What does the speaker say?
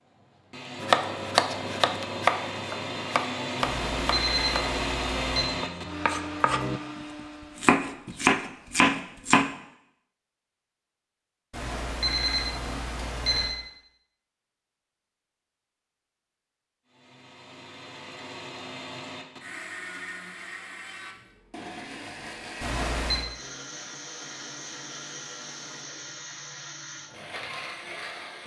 (no speech)